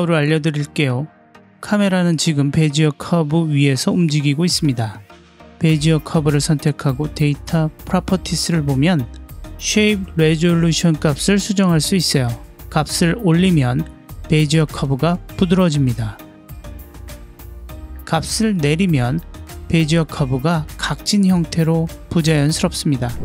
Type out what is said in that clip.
로 알려드릴게요. 카메라는 지금 베지어 커브 위에서 움직이고 있습니다. 베지어 커브를 선택하고 데이터 프로퍼티스를 보면 쉐입 레졸루션 값을 수정할 수 있어요. 값을 올리면 베지어 커브가 부드러워집니다. 값을 내리면 베지어 커브가 각진 형태로 부자연스럽습니다.